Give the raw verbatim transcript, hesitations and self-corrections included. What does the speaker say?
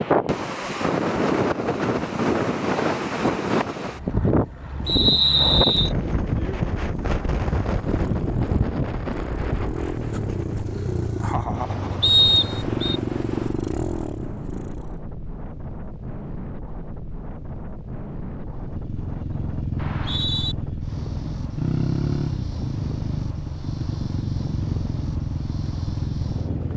(no speech)